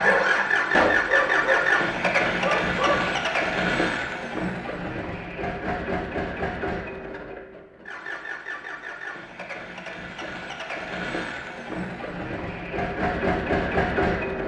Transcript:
(no speech)